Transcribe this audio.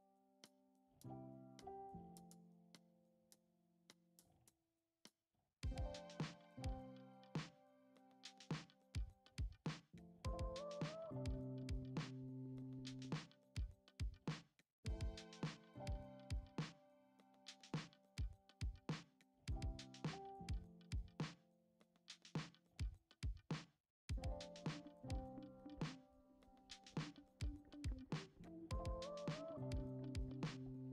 (no speech)